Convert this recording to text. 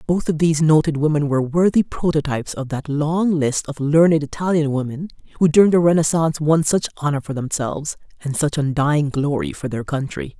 Both of these noted women were worthy prototypes of that long list of learned Italian women who during the Renaissance won such honor for themselves and such undying glory for their country.